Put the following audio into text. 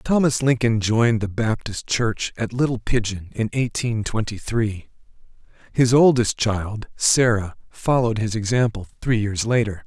Thomas Lincoln joined the Baptist Church at Little Pigeon in 1823. His oldest child, Sarah, followed his example 3 years later.